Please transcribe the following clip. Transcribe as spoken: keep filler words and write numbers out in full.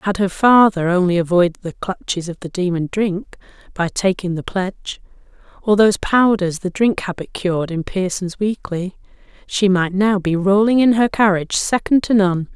Had her father only avoided the clutches of the demon drink by taking the pledge, or those powders the drink habit cured in Pearson's Weekly, she might now be rolling in her carriage second to none